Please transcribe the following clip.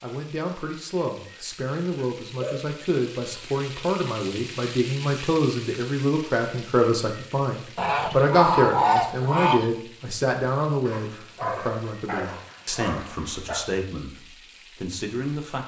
I went down pretty slow, sparing the rope as much as I could by supporting part of my weight by digging my toes into every little crack and crevice I could find. But I got there at last, and when I did, I sat down on the ledge and cried like a baby. From such a statement, considering the fact